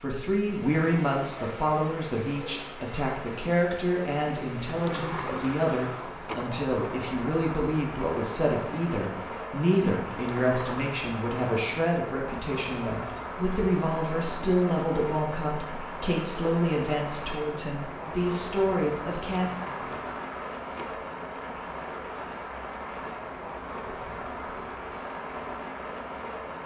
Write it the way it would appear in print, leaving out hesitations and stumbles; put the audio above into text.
For 3 weary months the followers of each attacked the character and intelligence of the other, until, if you really believed what was said of either, neither, in your estimation, would have a shred of reputation left. With the revolver still leveled at Walcott, Kate slowly advanced towards him. These stories of